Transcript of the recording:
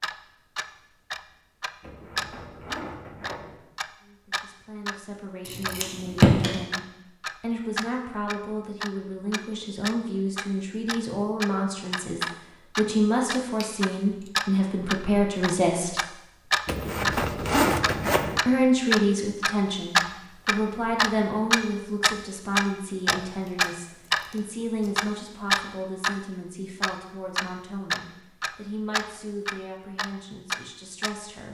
This plan of separation originated with him, and it was not probable that he would relinquish his own views to entreaties or remonstrances, which he must have foreseen and have been prepared to resist. Her entreaties with attention, but replied to them only with looks of despondency and tenderness, concealing as much as possible the sentiments he felt towards Montoni, that he might soothe the apprehensions which distressed her.